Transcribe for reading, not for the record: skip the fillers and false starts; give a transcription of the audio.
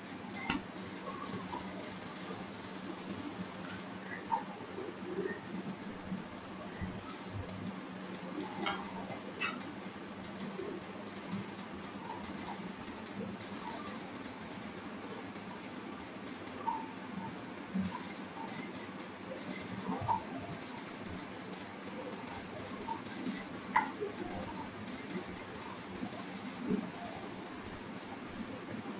(no speech)